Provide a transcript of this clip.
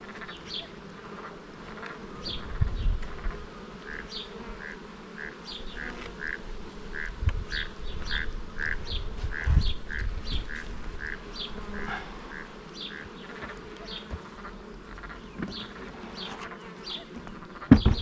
(no speech)